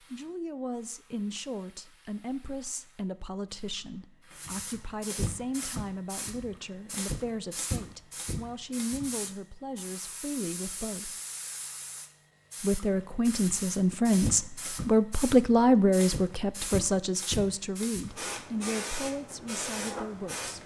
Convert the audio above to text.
Julia was, in short, an empress and a politician, occupied at the same time about literature and affairs of state, while she mingled her pleasures freely with both. With their acquaintances and friends, where public libraries were kept for such as chose to read, and where poets recited their works,